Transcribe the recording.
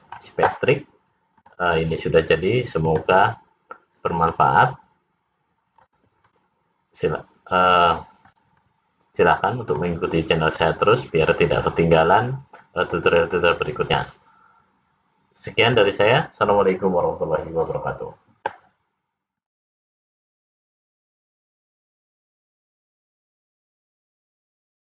simetrik. Ini sudah jadi, semoga bermanfaat. Silakan untuk mengikuti channel saya terus biar tidak ketinggalan tutorial-tutorial berikutnya. Sekian dari saya. Assalamualaikum warahmatullahi wabarakatuh.